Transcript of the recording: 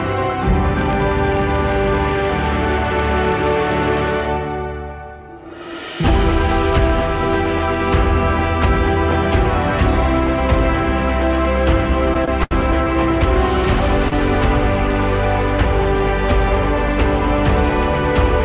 (no speech)